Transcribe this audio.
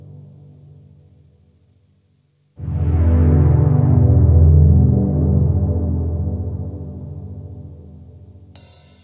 (no speech)